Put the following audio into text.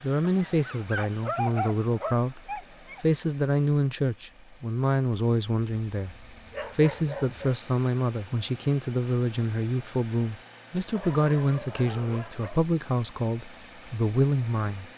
There are many faces that I know among the little crowd, faces that I knew in church, when mine was always wandering there, faces that first saw my mother when she came to the village in her youthful bloom. Mr. Peggotty went occasionally to a public house called The Willing Mind,